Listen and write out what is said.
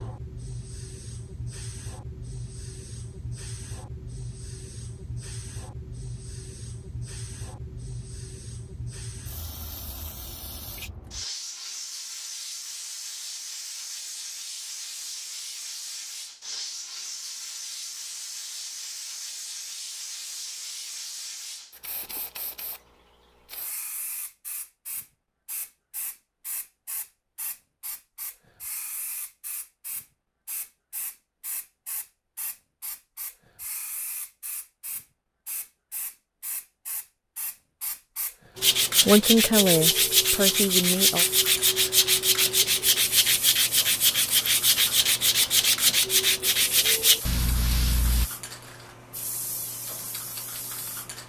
Wynton Kelly, Percy would meet up.